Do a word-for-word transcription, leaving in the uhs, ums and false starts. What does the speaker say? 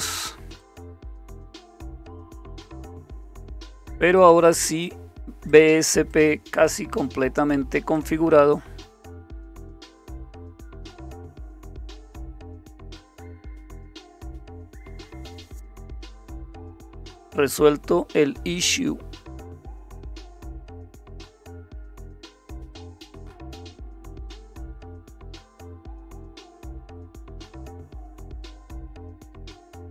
Pero ahora sí, B S P casi completamente configurado. Resuelto el issue.